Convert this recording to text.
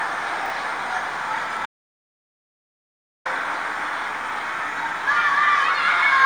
(no speech)